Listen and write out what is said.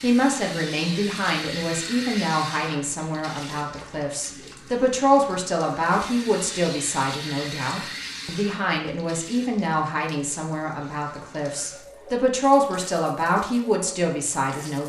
He must have remained behind and was even now hiding somewhere about the cliffs. The patrols were still about. He would still be sighted, no doubt. Behind and was even now hiding somewhere about the cliffs. The patrols were still about. He would still be sighted, no doubt.